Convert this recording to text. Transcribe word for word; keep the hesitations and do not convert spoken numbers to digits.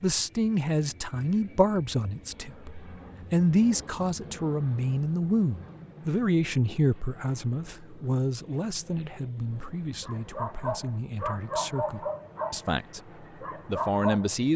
The sting has tiny barbs on its tip, and these cause it to remain in the wound. The variation here per azimuth was less than it had been previously to our passing the Antarctic Circle. Fact. The foreign embassies